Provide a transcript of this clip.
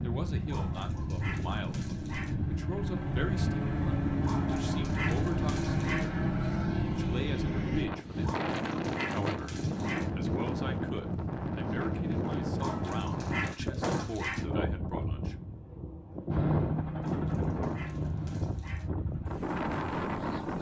There was a hill not 12 miles, which rose up a very steep incline, which seemed to overtop the sea, and which lay as in a ridge from it. However, as well as I could, I barricaded myself round with the chest of boards that I had brought on shore.